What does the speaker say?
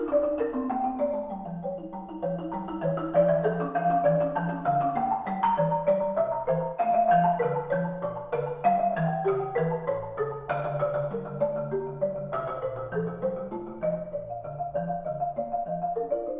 (no speech)